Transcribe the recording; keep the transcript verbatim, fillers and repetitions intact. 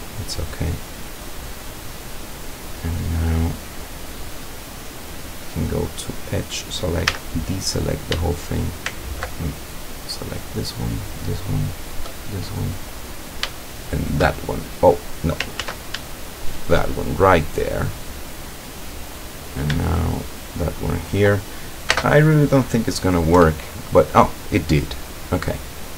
It's okay. And now you can go to edge, select, deselect the whole thing. Select this one, this one, this one, and that one. Oh, no. That one right there. And now that one here. I really don't think it's gonna work, but oh, it did. Okay.